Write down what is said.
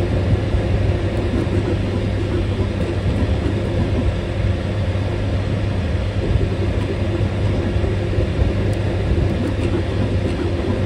(no speech)